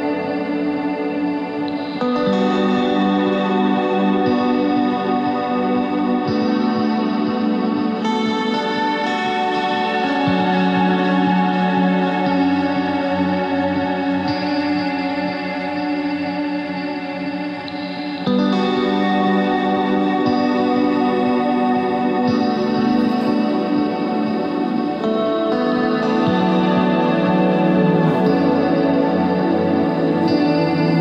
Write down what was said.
(no speech)